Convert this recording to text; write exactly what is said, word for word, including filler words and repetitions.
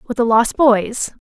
with the Lost Boys.